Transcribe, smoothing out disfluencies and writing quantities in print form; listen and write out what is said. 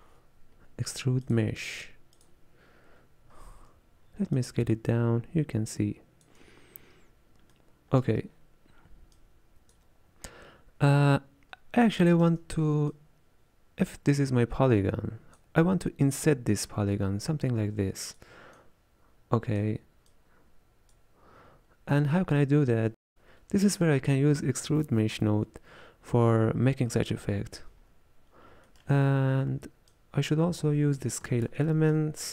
extrude mesh. Let me scale it down. You can see. Okay. I actually want to, if this is my polygon, I want to inset this polygon, something like this. Okay. And how can I do that? This is where I can use extrude mesh node for making such effect. And I should also use the scale elements